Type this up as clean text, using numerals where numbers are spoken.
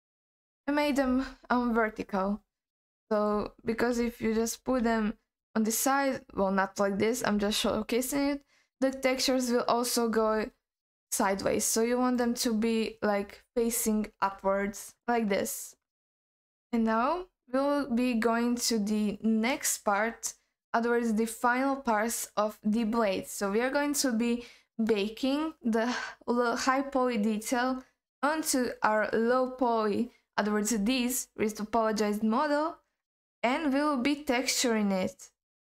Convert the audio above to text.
I made them vertical. So because if you just put them on the side, well, not like this, I'm just showcasing it, the textures will also go sideways. So you want them to be like facing upwards like this. And now we'll be going to the next part, otherwise the final parts of the blade. So we are going to be baking the high poly detail onto our low poly, otherwise this retopologized model, and we'll be texturing it.